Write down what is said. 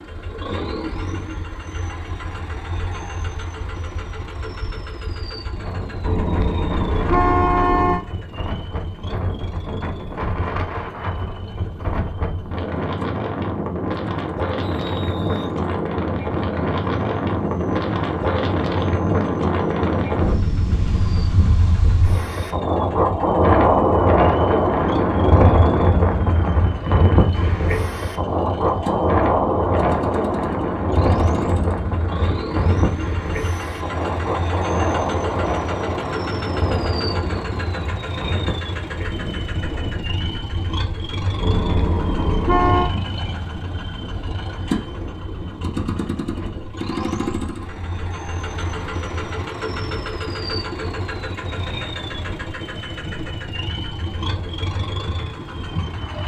(no speech)